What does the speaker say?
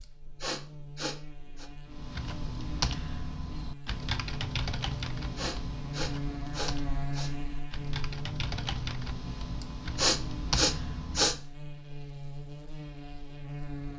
(no speech)